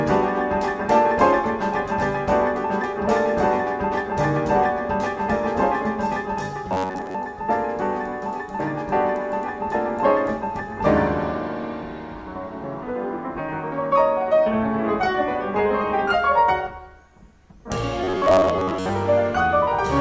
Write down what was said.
(no speech)